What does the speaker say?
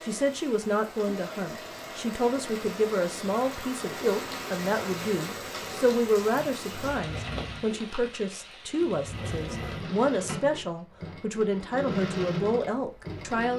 She said she was not going to hunt. She told us we could give her a small piece of ilk, and that would do. So we were rather surprised when she purchased 2 licenses, one a special, which would entitle her to a bull elk. Trial